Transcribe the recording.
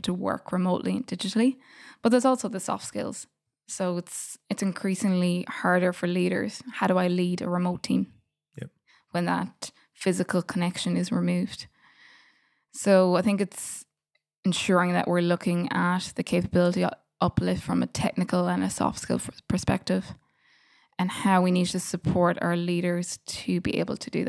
to work remotely and digitally. But there's also the soft skills. So it's increasingly harder for leaders. How do I lead a remote team? Yep. When that physical connection is removed. So I think it's ensuring that we're looking at the capability uplift from a technical and a soft skill perspective, and how we need to support our leaders to be able to do that.